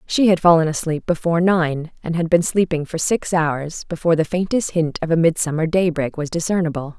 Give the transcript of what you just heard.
She had fallen asleep before 9 and had been sleeping for 6 hours before the faintest hint of a midsummer daybreak was discernible.